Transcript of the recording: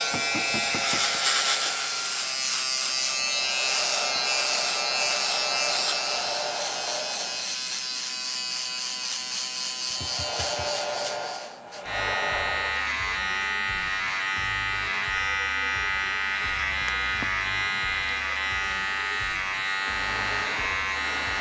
(no speech)